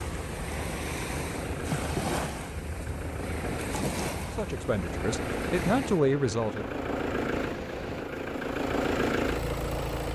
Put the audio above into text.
Such expenditures eventually resulted